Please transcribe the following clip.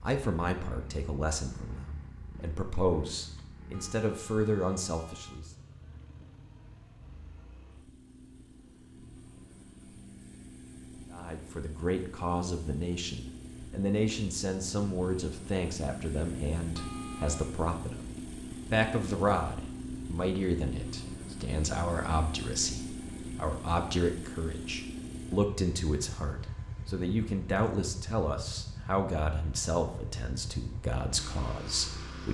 I, for my part, take a lesson from them and propose instead of further unselfishly. Died for the great cause of the nation, and the nation sends some words of thanks after them and has the profit of it. Back of the rod, mightier than it, stands our obduracy, our obdurate courage, looked into its heart, so that you can doubtless tell us how God himself attends to God's cause.